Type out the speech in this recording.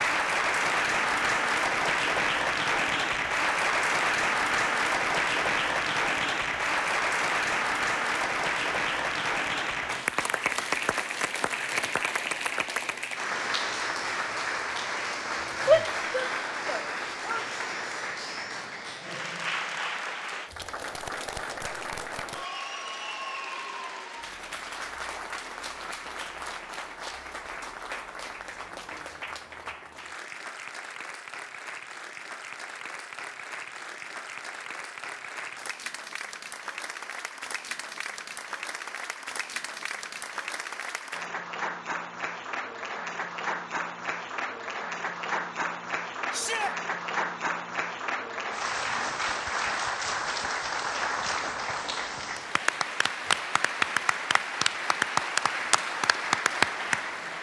(no speech)